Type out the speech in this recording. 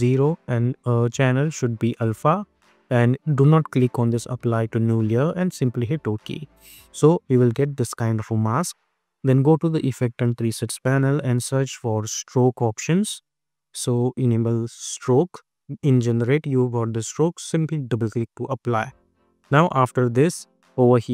0 and channel should be alpha, and do not click on this apply to new layer and simply hit OK. So we will get this kind of a mask. Then go to the effect and presets panel and search for stroke options. So enable stroke. In generate, you got the stroke, simply double click to apply. Now after this, over here